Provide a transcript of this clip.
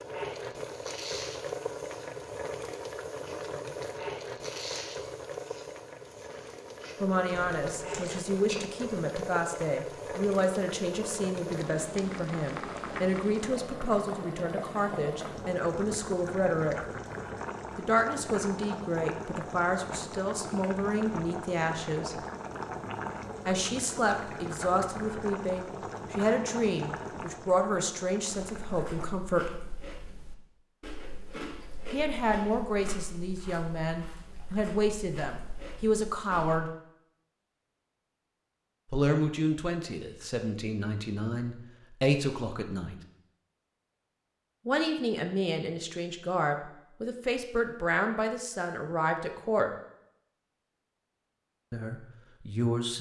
Romanianus, much as he wished to keep him at Tagaste, realized that a change of scene would be the best thing for him, and agreed to his proposal to return to Carthage and open a school of rhetoric. The darkness was indeed great, but the fires were still smoldering beneath the ashes. As she slept, exhausted with weeping, she had a dream which brought her a strange sense of hope and comfort. He had had more graces than these young men, and had wasted them. He was a coward. Palermo, June 20th, 1799, 8 o'clock at night. One evening a man in a strange garb, with a face burnt brown by the sun, arrived at court. Yours